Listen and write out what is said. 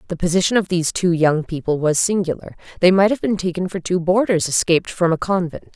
The position of these two young people was singular. They might have been taken for two boarders escaped from a convent.